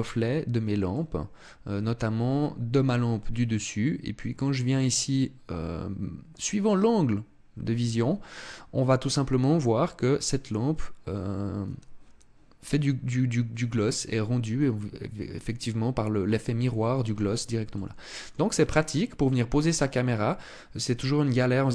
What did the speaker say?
reflet de mes lampes, notamment de ma lampe du dessus. Et puis quand je viens ici, suivant l'angle de vision, on va tout simplement voir que cette lampe fait du gloss, est rendu effectivement par l'effet miroir du gloss directement là. Donc c'est pratique pour venir poser sa caméra, c'est toujours une galère.